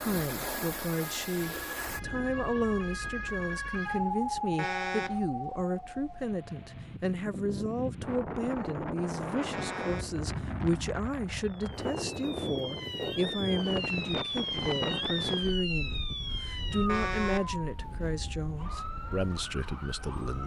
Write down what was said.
"Fine," replied she. "Time alone, Mr. Jones, can convince me that you are a true penitent, and have resolved to abandon these vicious courses, which I should detest you for, if I imagined you capable of persevering in them. Do not imagine it," cries Jones, remonstrated Mr. Linley.